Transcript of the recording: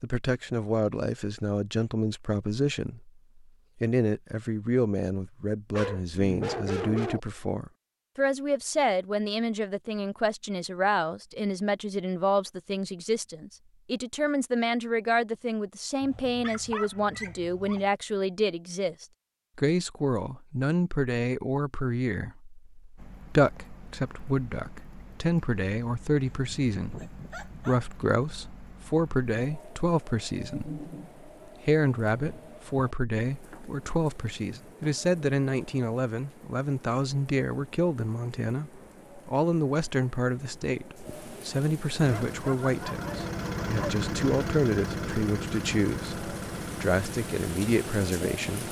The protection of wildlife is now a gentleman's proposition, and in it every real man with red blood in his veins has a duty to perform. For as we have said, when the image of the thing in question is aroused, inasmuch as it involves the thing's existence, it determines the man to regard the thing with the same pain as he was wont to do when it actually did exist. Gray squirrel, none per day or per year. Duck, except wood duck, 10 per day or 30 per season. Ruffed grouse, 4 per day, 12 per season. Hare and rabbit, 4 per day or 12 per season. It is said that in 1911, 11,000 deer were killed in Montana, all in the western part of the state, 70% of which were whitetails. We have just two alternatives between which to choose: drastic and immediate preservation,